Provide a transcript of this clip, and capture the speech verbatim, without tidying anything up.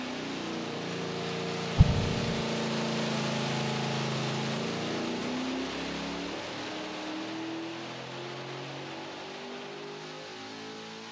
(no speech)